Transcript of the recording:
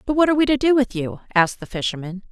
"But what are we to do with you?" asked the fisherman.